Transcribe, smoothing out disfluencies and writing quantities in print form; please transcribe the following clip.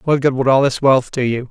What good would all this wealth do you?